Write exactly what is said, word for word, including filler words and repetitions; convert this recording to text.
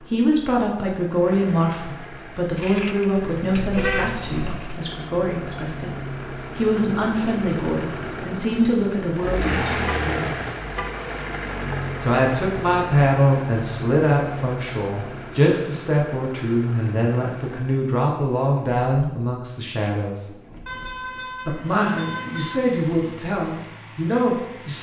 He was brought up by Gregorian Morphy, but the boy grew up with no sense of gratitude, as Grigori expressed it. He was an unfriendly boy, and seemed to look at the world mistrustfully. So I took my paddle and slid out from shore, just a step or two, and then let the canoe drop along down amongst the shadows. But, Martin, you said you wouldn't tell him. You know, you